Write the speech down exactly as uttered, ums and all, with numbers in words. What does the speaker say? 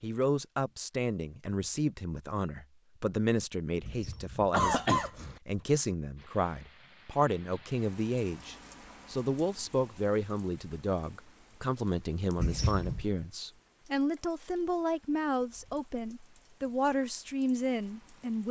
He rose up standing and received him with honor. But the minister made haste to fall at his feet, and kissing them, cried, "Pardon, O king of the age." So the wolf spoke very humbly to the dog, complimenting him on his fine appearance. "And little thimble-like mouths open, the water streams in, and